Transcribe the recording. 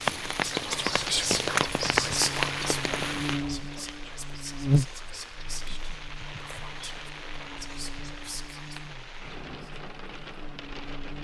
(no speech)